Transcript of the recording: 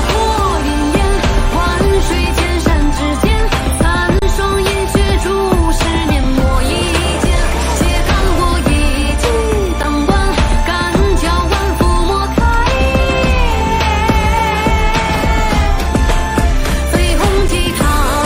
(no speech)